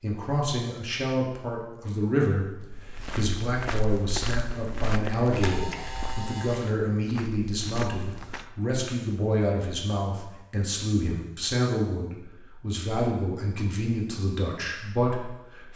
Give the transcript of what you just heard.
In crossing a shallow part of the river, his black boy was snapped up by an alligator, but the governor immediately dismounted, rescued the boy out of his mouth, and slew him. Sandalwood was valuable and convenient to the Dutch, but